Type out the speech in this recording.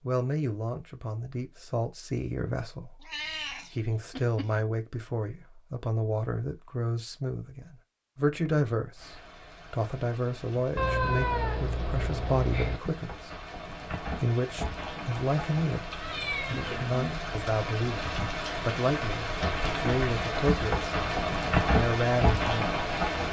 Well may you launch upon the deep salt sea your vessel, keeping still my wake before you, upon the water that grows smooth again. Virtue diverse doth a diverse voyage make with the precious body that quickens, in which is life anew, not as thou believest, but lightning, yea, with appropriacy, where ran